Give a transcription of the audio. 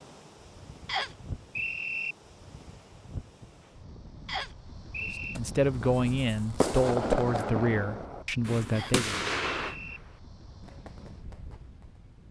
Instead of going in, stole towards the rear. Was that they